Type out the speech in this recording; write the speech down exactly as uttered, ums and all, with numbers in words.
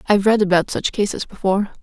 I've read about such cases before.